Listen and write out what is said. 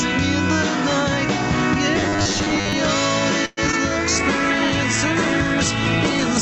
(no speech)